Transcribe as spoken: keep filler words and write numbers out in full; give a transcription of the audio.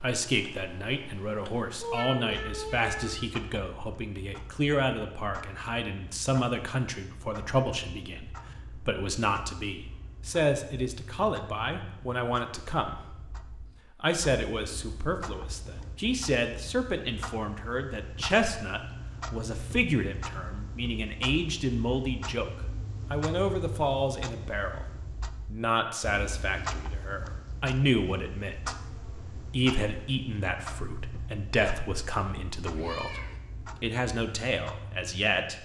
I escaped that night and rode a horse all night as fast as he could go, hoping to get clear out of the park and hide in some other country before the trouble should begin. But it was not to be. Says it is to call it by when I want it to come. I said it was superfluous then. She said the serpent informed her that chestnut was a figurative term, meaning an aged and moldy joke. I went over the falls in a barrel. Not satisfactory to her. I knew what it meant. Eve had eaten that fruit, and death was come into the world. It has no tail, as yet.